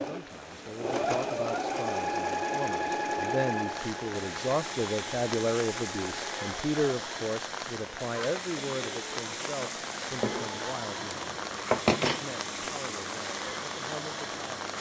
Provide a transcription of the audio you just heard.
Sometimes they would talk about spies and informers, and then these people would exhaust their vocabulary of abuse, and Peter, of course, would apply every word of it to himself in some wild manner. This meant horrible death, at the home of the tyrant.